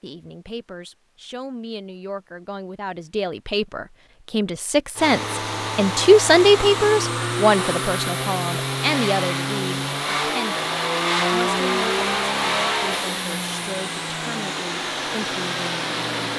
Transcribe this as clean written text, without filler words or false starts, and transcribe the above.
The evening papers, show me a New Yorker going without his daily paper, came to 6 cents, and 2 Sunday papers, one for the personal column and the other to read, and determinedly improving